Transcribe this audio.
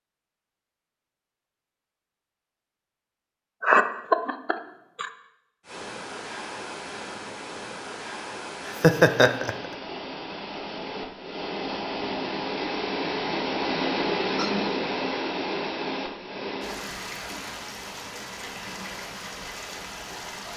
(no speech)